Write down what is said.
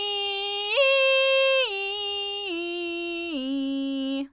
(no speech)